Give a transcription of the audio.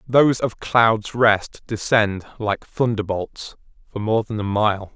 Those of Cloud's Rest descend like thunderbolts for more than a mile.